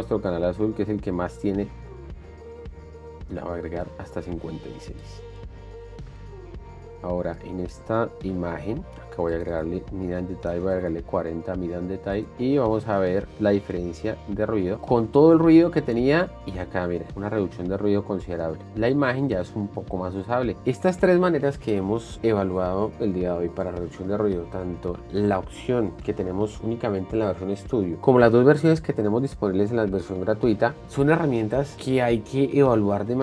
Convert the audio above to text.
nuestro canal azul, que es el que más tiene, la va a agregar hasta 56. Ahora en esta imagen acá voy a agregarle Media and Detail, voy a agregarle 40 Media and Detail y vamos a ver la diferencia de ruido con todo el ruido que tenía. Y acá miren, una reducción de ruido considerable. La imagen ya es un poco más usable. Estas tres maneras que hemos evaluado el día de hoy para reducción de ruido, tanto la opción que tenemos únicamente en la versión estudio como las dos versiones que tenemos disponibles en la versión gratuita, son herramientas que hay que evaluar de